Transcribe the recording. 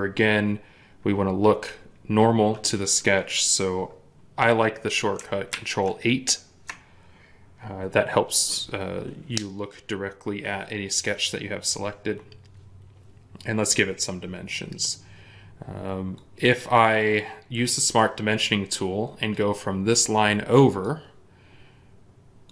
Again, we want to look normal to the sketch, so I like the shortcut Control-8. That helps you look directly at any sketch that you have selected. And let's give it some dimensions. If I use the Smart Dimensioning tool and go from this line over,